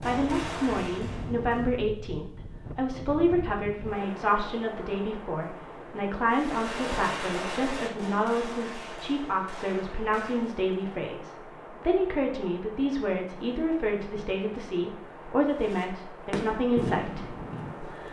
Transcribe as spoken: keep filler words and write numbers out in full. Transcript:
By the next morning, November eighteenth, I was fully recovered from my exhaustion of the day before, and I climbed onto the platform just as the Nautilus's chief officer was pronouncing his daily phrase. Then it occurred to me that these words either referred to the state of the sea, or that they meant, "There's nothing in sight."